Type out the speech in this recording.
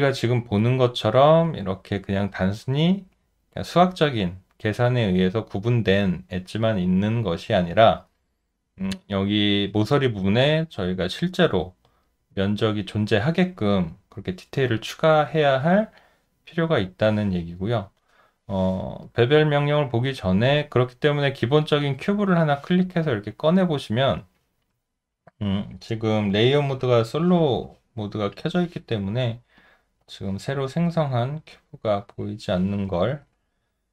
우리가 지금 보는 것처럼 이렇게 그냥 단순히 수학적인 계산에 의해서 구분된 엣지만 있는 것이 아니라 여기 모서리 부분에 저희가 실제로 면적이 존재하게끔 그렇게 디테일을 추가해야 할 필요가 있다는 얘기고요. 베벨 명령을 보기 전에 그렇기 때문에 기본적인 큐브를 하나 클릭해서 이렇게 꺼내 보시면 지금 레이어 모드가 솔로 모드가 켜져 있기 때문에 지금 새로 생성한 큐브가 보이지 않는 걸